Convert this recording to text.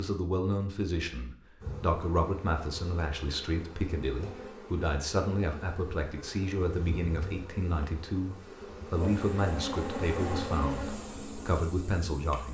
of the well-known physician, Dr. Robert Matheson of Ashley Street, Piccadilly, who died suddenly of apoplectic seizure at the beginning of 1892, a leaf of manuscript paper was found, covered with pencil jotting.